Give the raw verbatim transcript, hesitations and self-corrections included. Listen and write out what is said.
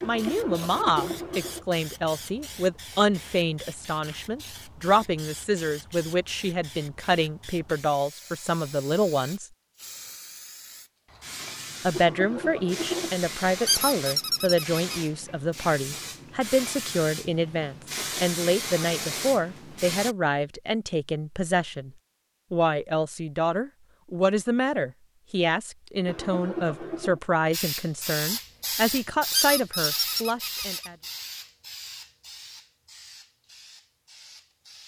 My new mama! Exclaimed Elsie with unfeigned astonishment, dropping the scissors with which she had been cutting paper dolls for some of the little ones. A bedroom for each and a private parlor for the joint use of the party had been secured in advance, and late the night before they had arrived and taken possession. "Why, Elsie, daughter, what is the matter?" he asked in a tone of surprise and concern, as he caught sight of her, flushed and agitated.